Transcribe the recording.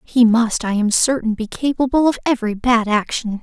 He must, I am certain, be capable of every bad action.